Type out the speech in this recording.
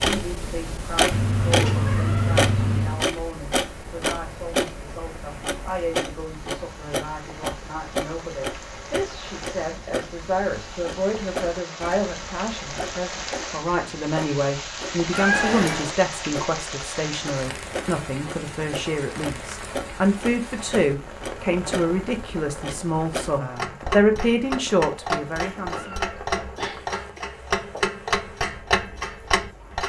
I ate to go into supper and I did not know about it. This, she said, as desirous to avoid her brother's violent passion at present. I'll write to them anyway. And he began to rummage his desk in quest of stationery, nothing for the first year at least. And food for two came to a ridiculously small sum. There appeared in short to be a very handsome